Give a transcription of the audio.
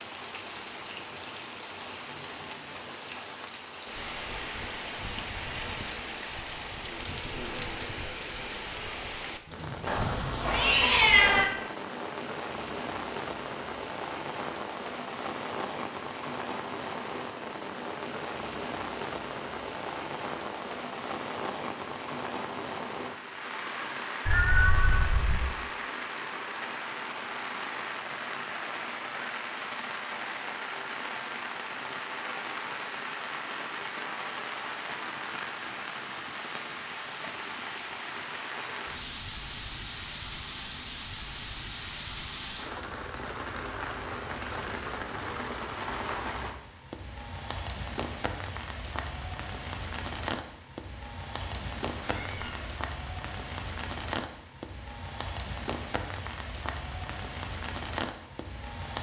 (no speech)